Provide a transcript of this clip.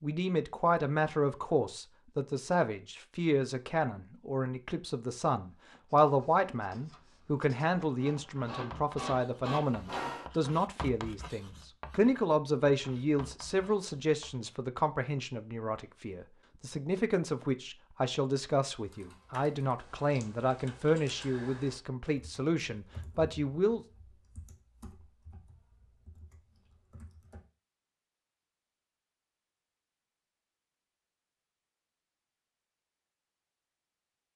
We deem it quite a matter of course that the savage fears a cannon or an eclipse of the sun, while the white man, who can handle the instrument and prophesy the phenomenon, does not fear these things. Clinical observation yields several suggestions for the comprehension of neurotic fear, the significance of which I shall discuss with you. I do not claim that I can furnish you with this complete solution, but you will